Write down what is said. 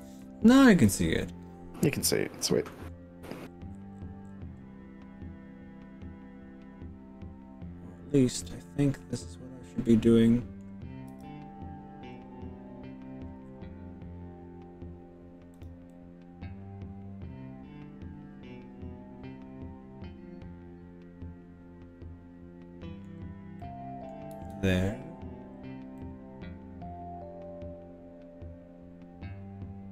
No, I can see it. You can see it. Sweet. At least, I think this is what I should be doing. There.